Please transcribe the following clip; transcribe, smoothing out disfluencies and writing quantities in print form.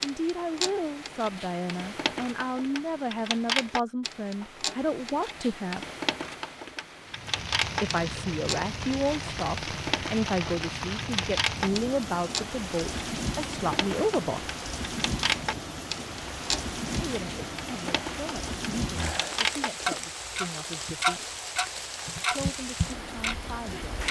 Indeed I will, sobbed Diana, and I'll never have another bosom friend. I don't want to have. If I see a rat, you won't stop, and if I go to sleep, you get fooling about with the boat and slap me overboard. Looking at her, the sting of his defeat, closing the 6-pound fire.